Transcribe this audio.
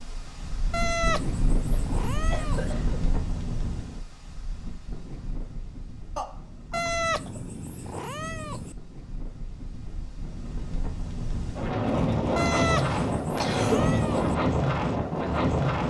(no speech)